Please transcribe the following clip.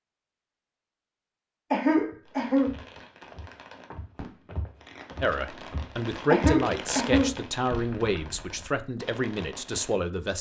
And with great delight sketched the towering waves which threatened every minute to swallow the vessel.